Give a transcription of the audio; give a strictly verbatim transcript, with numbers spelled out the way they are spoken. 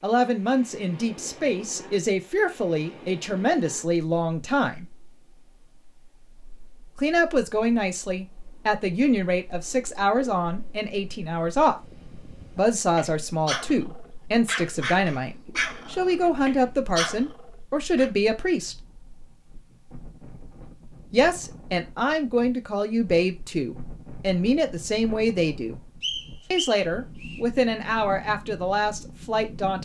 eleven months in deep space is a fearfully, a tremendously long time. Cleanup was going nicely at the union rate of six hours on and eighteen hours off. Buzzsaws are small too, and sticks of dynamite. Shall we go hunt up the parson, or should it be a priest? Yes, and I'm going to call you Babe too, and mean it the same way they do. Days later, within an hour after the last flight dawn